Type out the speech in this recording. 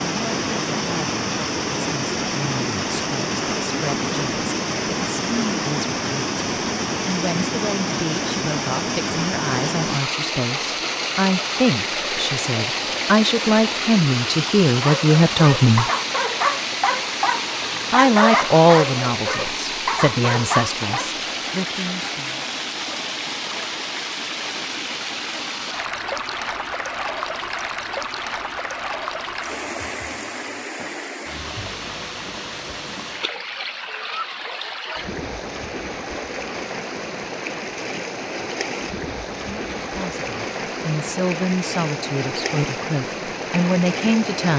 Well, there's a lot of different reasons modern schools spread the jokes. Schooling is repetitive. And when's the wedding date? She broke off, fixing her eyes on Archie's face. I think, she said, I should like Henry to hear what you have told me. I like all the novelties, said the ancestress, lifting the spoon. As much as possible, in the sylvan solitude of Squirtle Cliff, and when they came to town,